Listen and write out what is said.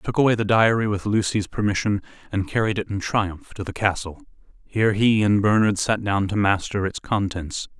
took away the diary with Lucy's permission, and carried it in triumph to the castle. Here he and Bernard sat down to master its contents.